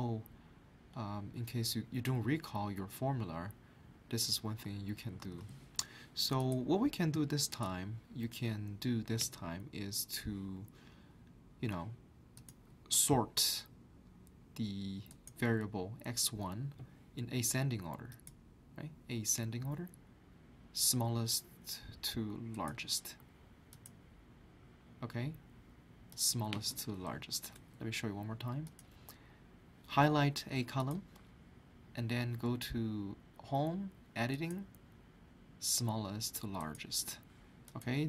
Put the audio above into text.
in case you don't recall your formula, this is one thing you can do. So what we can do this time, is to, sort the variable x1 in ascending order, right? Ascending order, smallest to largest. Okay, smallest to largest. Let me show you one more time. Highlight a column and then go to Home, Editing, smallest to largest. Okay,